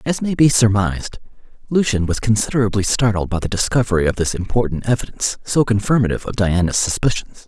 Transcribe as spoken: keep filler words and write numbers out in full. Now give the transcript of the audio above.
As may be surmised, Lucian was considerably startled by the discovery of this important evidence, so confirmative of Diana's suspicions.